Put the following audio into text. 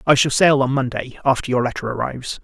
I shall sail on Monday, after your letter arrives.